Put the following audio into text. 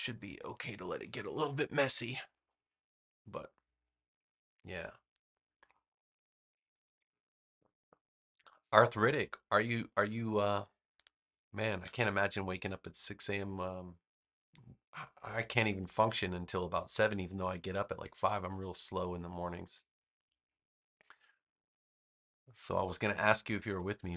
should be okay to let it get a little bit messy. But, yeah. Arthritic, are you, man, I can't imagine waking up at 6 a.m. I can't even function until about 7, even though I get up at like 5. I'm real slow in the mornings. So I was going to ask you if you were with me.